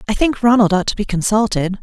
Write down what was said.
I think Ronald ought to be consulted.